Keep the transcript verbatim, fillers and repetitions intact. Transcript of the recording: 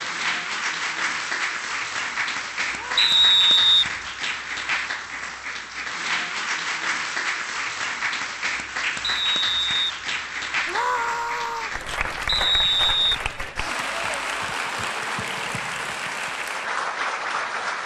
(no speech)